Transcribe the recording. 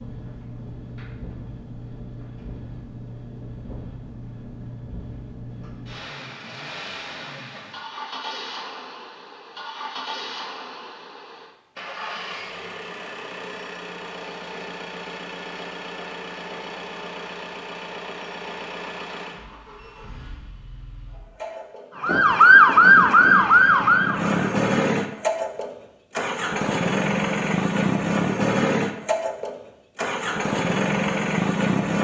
(no speech)